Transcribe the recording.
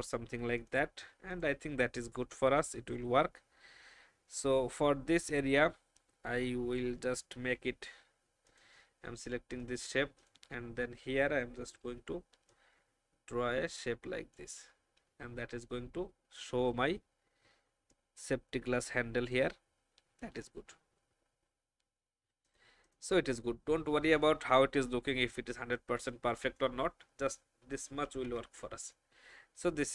something like that, and I think that is good for us. It will work. So for this area I will just make it, I'm selecting this shape, and then here I am just going to draw a shape like this, and that is going to show my safety glass handle here. That is good. So it is good. Don't worry about how it is looking, if it is 100% perfect or not. Just this much will work for us. So this